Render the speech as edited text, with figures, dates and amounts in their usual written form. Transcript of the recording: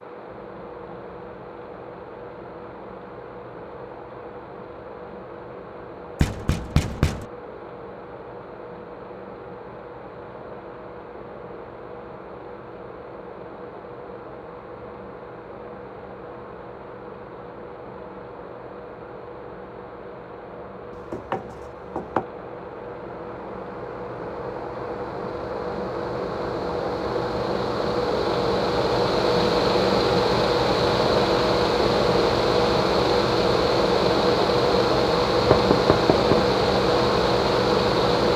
(no speech)